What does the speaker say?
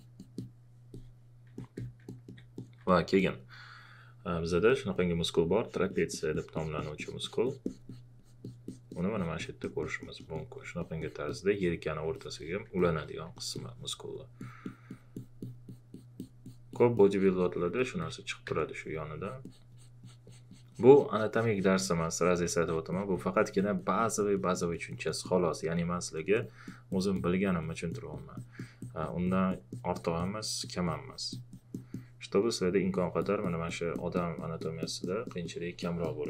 Va keyin bizada shunaqangi muskul bor, trapetsiya deb nomlanuvchi muskul. Uni mana shu yerda ko'rishimiz mumkin. Shunaqangi tarzda yelkani o'rtasiga ulanadigan qismi muskullar. Ko'p bodybuilderlarda shu narsa chiqib turadi shu yonida. Bu anatomik dars emas, raz eslatib o'taman. Bu faqatgina bazaviy tushunchasi xolos. Ya'ni men sizlarga o'zim bilganimni tushuntiryapman. Undan ortiq emas, kam emas. Чтобы sizlarda imkon qadar mana shu odam anatomiyasida qiyinchilik kamroq bo'ladi.